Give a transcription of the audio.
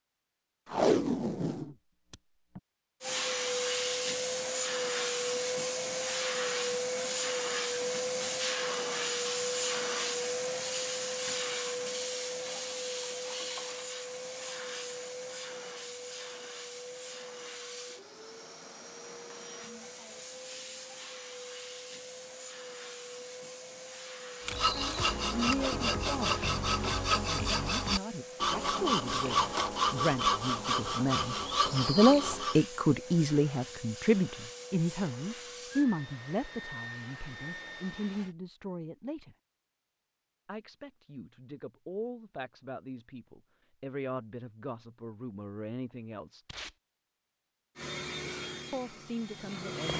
Not exactly the way Grant used to get a man. Nevertheless, it could easily have contributed. In his hurry, he might have left the tower on cable, intending to destroy it later. I expect you to dig up all the facts about these people, every odd bit of gossip or rumor or anything else. Forth seemed to come to the edge